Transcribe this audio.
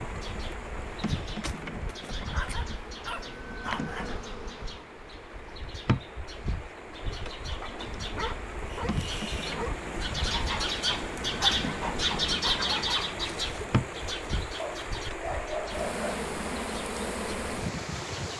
(no speech)